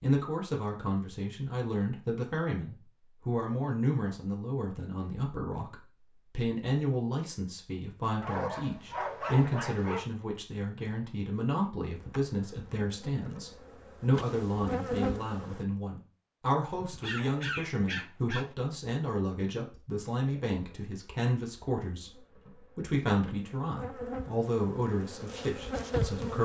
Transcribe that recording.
In the course of our conversation I learned that the ferrymen, who are more numerous on the lower than on the upper rock, pay an annual license fee of $5 each, in consideration of which they are guaranteed a monopoly of the business at their stands, no other line being allowed within one. Our host was a young fisherman who helped us and our luggage up the slimy bank to his canvas quarters, which we found to be dry, although odorous of fish and such